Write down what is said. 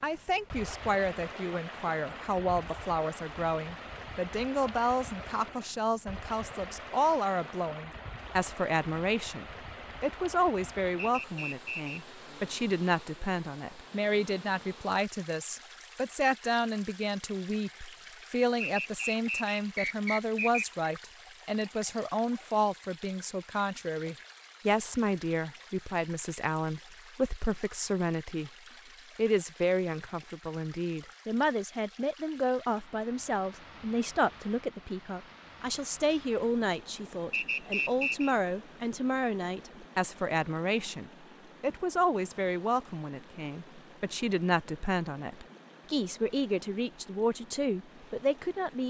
I thank you, squire, that you inquire how well the flowers are growing. The dingle bells and cockle shells and cowslips all are a-blowing. As for admiration, it was always very welcome when it came, but she did not depend on it. Mary did not reply to this, but sat down and began to weep, feeling at the same time that her mother was right, and it was her own fault for being so contrary. "Yes, my dear," replied Mrs. Allen, with perfect serenity. "It is very uncomfortable indeed." The mothers had let them go off by themselves, and they stopped to look at the peacock. "I shall stay here all night," she thought, "and all tomorrow, and tomorrow night." As for admiration, it was always very welcome when it came, but she did not depend on it. Geese were eager to reach the water too, but they could not leave